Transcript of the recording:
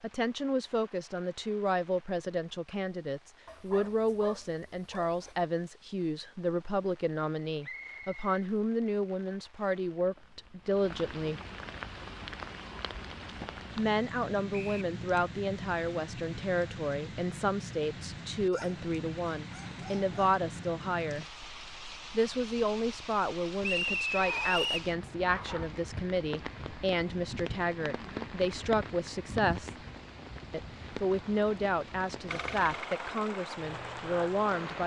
Attention was focused on the two rival presidential candidates, Woodrow Wilson and Charles Evans Hughes, the Republican nominee, upon whom the New Women's Party worked diligently. Men outnumber women throughout the entire Western Territory, in some states 2 and 3 to 1, in Nevada still higher. This was the only spot where women could strike out against the action of this committee and Mr. Taggart. They struck with success, but with no doubt as to the fact that congressmen were alarmed by